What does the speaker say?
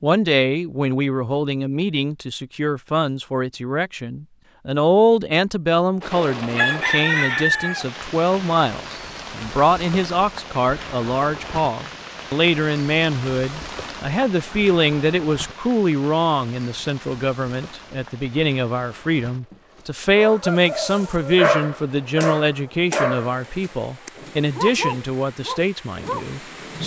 One day, when we were holding a meeting to secure funds for its erection, an old antebellum colored man came a distance of 12 miles and brought in his ox cart a large hog. Later in manhood, I had the feeling that it was cruelly wrong in the central government, at the beginning of our freedom, to fail to make some provision for the general education of our people, in addition to what the states might do,